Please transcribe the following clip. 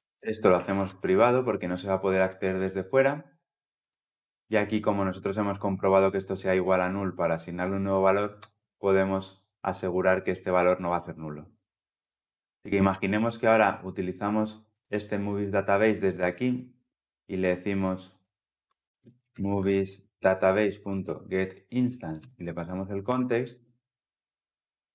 Esto lo hacemos privado porque no se va a poder acceder desde fuera. Y aquí, como nosotros hemos comprobado que esto sea igual a null para asignarle un nuevo valor, podemos asegurar que este valor no va a ser nulo. Así que imaginemos que ahora utilizamos este Movies Database desde aquí y le decimos moviesdatabase.getInstance y le pasamos el context.